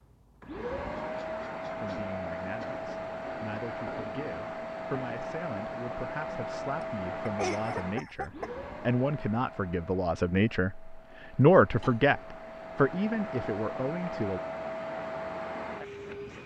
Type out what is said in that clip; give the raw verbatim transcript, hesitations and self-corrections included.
from being magnanimous, neither to forgive, for my assailant would perhaps have slapped me from the laws of nature, and one cannot forgive the laws of nature, nor to forget, for even if it were owing to the